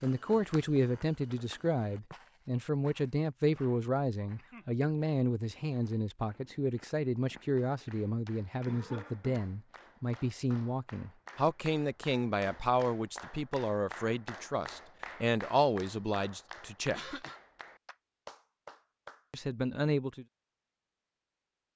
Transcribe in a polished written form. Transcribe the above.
In the court which we have attempted to describe, and from which a damp vapor was rising, a young man with his hands in his pockets, who had excited much curiosity among the inhabitants of the den, might be seen walking. How came the king by a power which the people are afraid to trust, and always obliged to check? Had been unable to